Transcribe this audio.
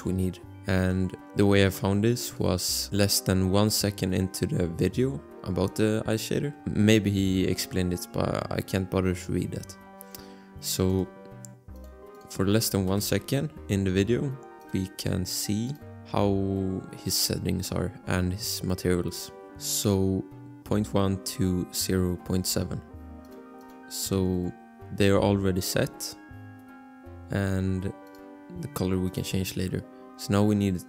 we need. And the way I found this was less than 1 second into the video about the ice shader. Maybe he explained it, but I can't bother to read that. So for less than 1 second in the video, we can see how his settings are and his materials. So 0.1 to 0.7. So they are already set, and the color we can change later. So now we need